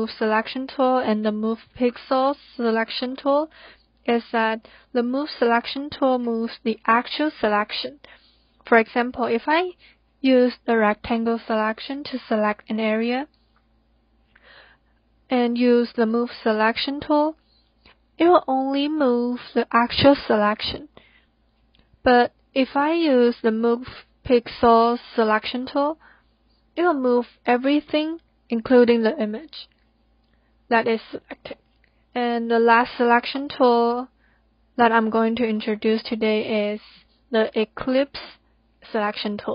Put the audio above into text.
selection tool and the move pixel selection tool is that the move selection tool moves the actual selection. For example, if I use the rectangle selection to select an area and use the move selection tool, it will only move the actual selection. But if I use the move pixel selection tool, it will move everything, including the image that is selected. And the last selection tool that I'm going to introduce today is the ellipse selection tool.